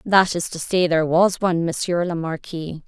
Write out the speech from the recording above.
That is to say, there was one Monsieur le Marquis.